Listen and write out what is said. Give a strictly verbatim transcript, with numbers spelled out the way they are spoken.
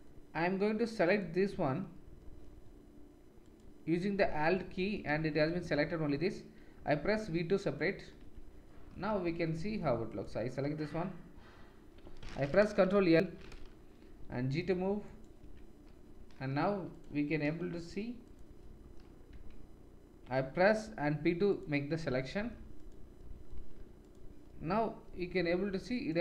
I am going to select this one using the Alt key, and it has been selected only this. I press V to separate. Now we can see how it looks. I select this one, I press Control L and G to move, and now we can able to see. I press and P to make the selection. Now you can able to see it